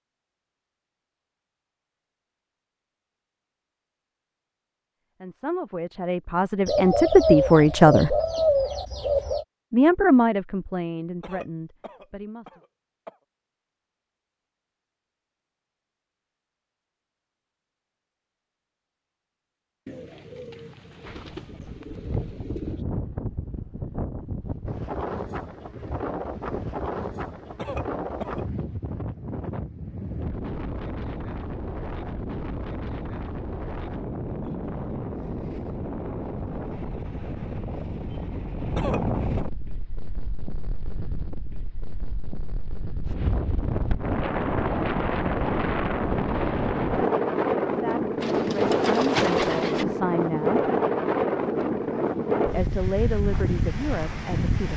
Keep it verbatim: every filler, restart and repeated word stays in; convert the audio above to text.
and some of which had a positive antipathy for each other. The emperor might have complained and threatened, but he must have. As to lay the liberties of Europe at the feet of